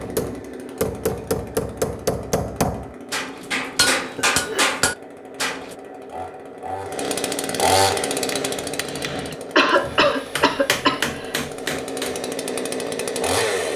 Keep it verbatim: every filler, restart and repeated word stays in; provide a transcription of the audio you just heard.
(no speech)